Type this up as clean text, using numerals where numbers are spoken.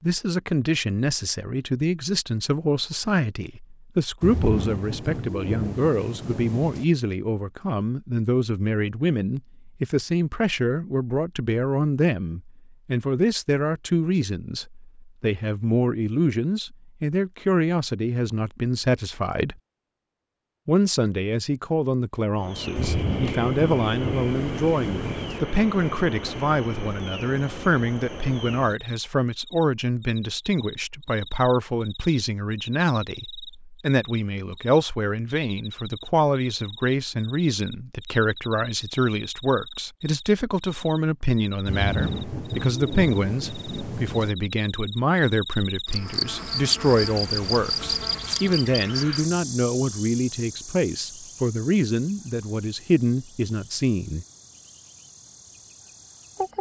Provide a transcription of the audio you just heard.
This is a condition necessary to the existence of all society. The scruples of respectable young girls could be more easily overcome than those of married women if the same pressure were brought to bear on them, and for this there are 2 reasons. They have more illusions, and their curiosity has not been satisfied. One Sunday, as he called on the Clarences, he found Eveline alone in the drawing-room. The Penguin critics vie with one another in affirming that Penguin art has from its origin been distinguished by a powerful and pleasing originality, and that we may look elsewhere in vain for the qualities of grace and reason that characterize its earliest works. It is difficult to form an opinion on the matter, because the Penguins, before they began to admire their primitive painters, destroyed all their works. Even then, we do not know what really takes place, for the reason that what is hidden is not seen.